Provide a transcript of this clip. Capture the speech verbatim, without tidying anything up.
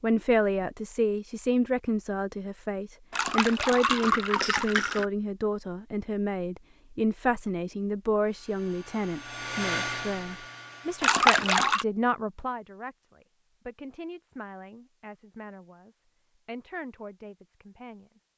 When fairly out to sea she seemed reconciled to her fate, and employed the intervals between scolding her daughter and her maid in fascinating the boorish young lieutenant, Nurse Clare. Mister Stretton did not reply directly, but continued smiling, as his manner was, and turned toward David's companion.